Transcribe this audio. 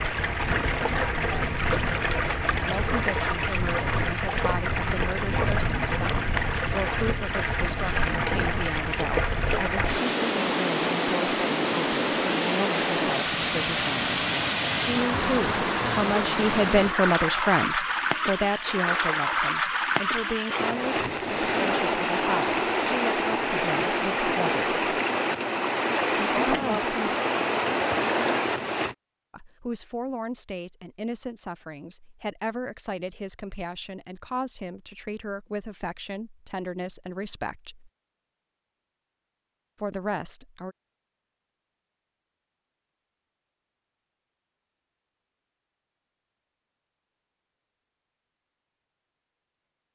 conviction for murder until the body of the murdered person was found, or proof of its destruction obtained beyond a doubt. A decision speaking of Naomi in door 7 opened, and Naomi herself stood beside her. She knew, too, how much he had been her mother's friend. For that she also loved him, and for being honored with the friendship of her father, she had talked to him with reverence. Whose forlorn state and innocent sufferings had ever excited his compassion and caused him to treat her with affection, tenderness, and respect. For the rest, our